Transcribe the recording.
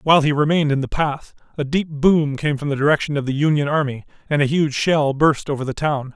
While he remained in the path, a deep boom came from the direction of the Union army, and a huge shell burst over the town.